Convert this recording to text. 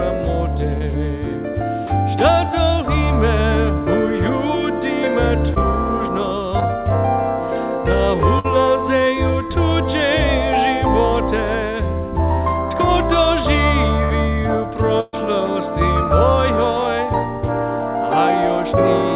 (no speech)